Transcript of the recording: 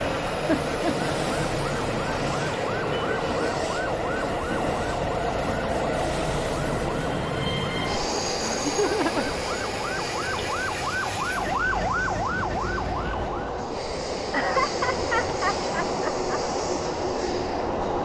(no speech)